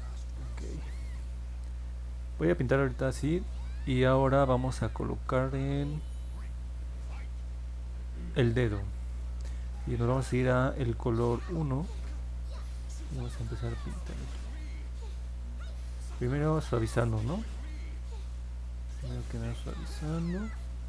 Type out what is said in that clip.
Okay. Voy a pintar ahorita así. Y ahora vamos a colocar en el dedo. Y nos vamos a ir a el color 1. Vamos a empezar a pintar. Primero suavizando, ¿no? Primero que nada suavizando.